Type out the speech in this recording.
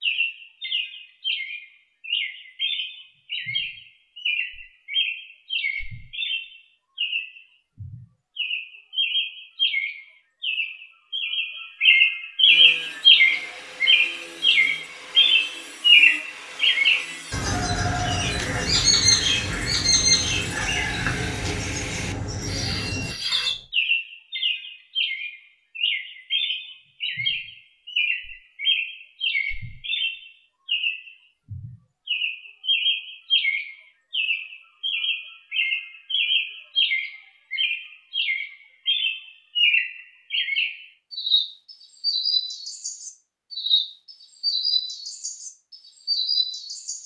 (no speech)